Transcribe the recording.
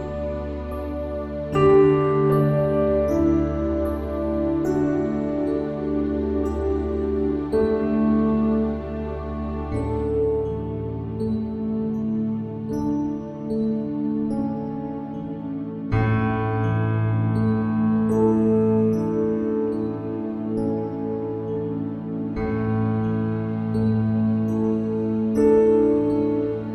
(no speech)